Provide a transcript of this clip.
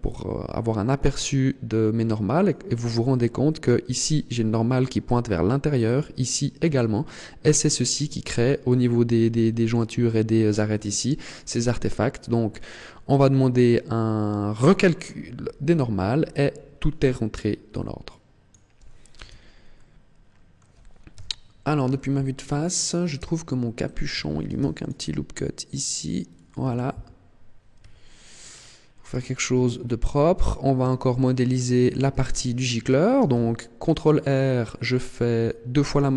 pour avoir un aperçu de mes normales, et vous vous rendez compte que ici j'ai une normale qui pointe vers l'intérieur, ici également, et c'est ceci qui crée au niveau des jointures et des arêtes ici, ces artefacts. Donc on va demander un recalcul des normales et tout est rentré dans l'ordre. Alors depuis ma vue de face, je trouve que mon capuchon, il lui manque un petit loop cut ici, voilà. Faire quelque chose de propre. On va encore modéliser la partie du gicleur. Donc CTRL R, je fais 2 fois la